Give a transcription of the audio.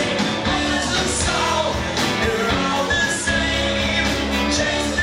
(no speech)